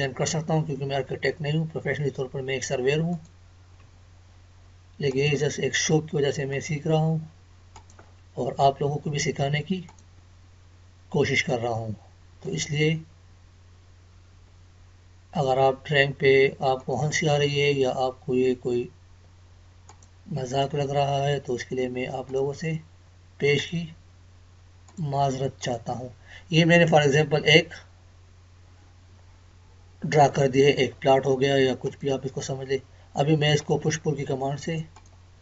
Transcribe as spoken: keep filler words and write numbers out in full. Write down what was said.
कर सकता हूँ क्योंकि मैं आर्किटेक्ट नहीं हूँ, प्रोफेशनली तौर पर मैं एक सर्वेयर हूँ, लेकिन ये जस्ट एक शौक की वजह से मैं सीख रहा हूँ और आप लोगों को भी सिखाने की कोशिश कर रहा हूँ। तो इसलिए अगर आप ड्राइंग पे आपको हंसी आ रही है या आपको ये कोई मजाक लग रहा है तो उसके लिए मैं आप लोगों से पेश की माजरत चाहता हूँ। ये मैंने फॉर एग्जांपल एक ड्रा कर दिया है, एक प्लाट हो गया या कुछ भी आप इसको समझ ले। अभी मैं इसको पुश पुल की कमांड से